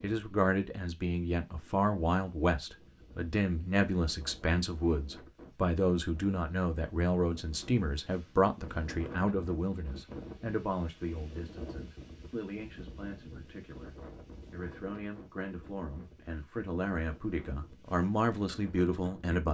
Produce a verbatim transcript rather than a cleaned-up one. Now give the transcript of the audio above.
It is regarded as being yet a far wild west, a dim, nebulous expanse of woods, by those who do not know that railroads and steamers have brought the country out of the wilderness and abolished the old distances. Liliaceous plants in particular, Erythronium grandiflorum and Fritillaria pudica, are marvelously beautiful and abundant.